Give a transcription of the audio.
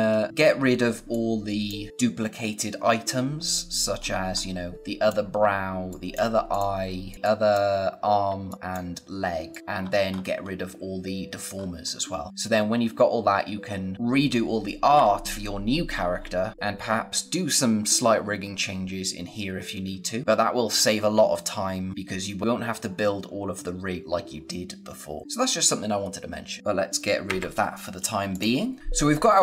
get rid of all the duplicated items, such as, you know, the other brow, the other eye, the other arm and leg, and then get rid of all the deformers as well. So then when you've got all that, you can redo all the art for your new character and perhaps do some slight rigging changes in here if you need to, but that will save a lot of time because you won't have to build all of the rig like you did before. So that's just something I wanted to mention, but let's get rid of that for the time being. So we've got our